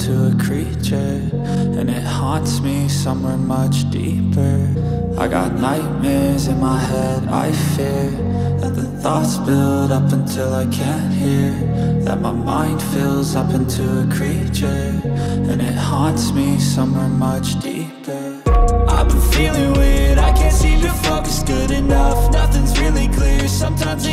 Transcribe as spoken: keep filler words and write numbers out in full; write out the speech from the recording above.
to a creature, and it haunts me somewhere much deeper. I got nightmares in my head, I fear that the thoughts build up until I can't hear, that my mind fills up into a creature, and it haunts me somewhere much deeper. I've been feeling weird, I can't seem to focus good enough. Nothing's really clear, sometimes